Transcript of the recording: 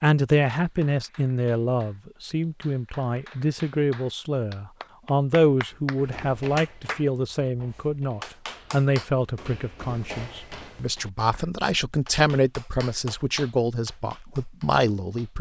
and their happiness in their love seemed to imply a disagreeable slur on those who would have liked to feel the same and could not, and they felt a prick of conscience. Mr. Boffin, that I shall contaminate the premises which your gold has bought with my lowly